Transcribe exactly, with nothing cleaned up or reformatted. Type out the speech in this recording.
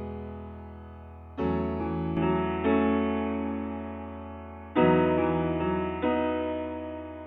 (no speech)